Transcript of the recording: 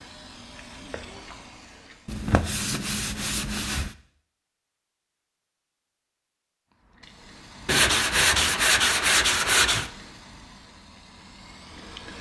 (no speech)